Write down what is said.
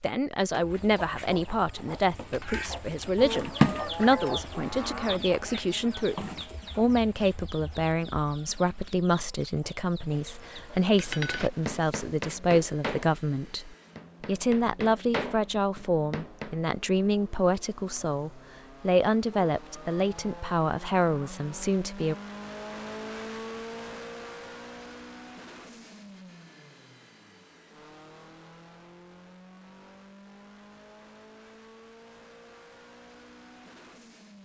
Then, as I would never have any part in the death of a priest for his religion, another was appointed to carry the execution through. All men capable of bearing arms rapidly mustered into companies and hastened to put themselves at the disposal of the government. Yet in that lovely fragile form, in that dreaming poetical soul, lay undeveloped a latent power of heroism soon to be